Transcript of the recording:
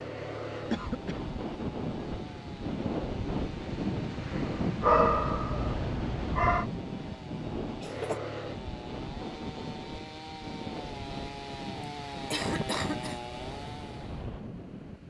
(no speech)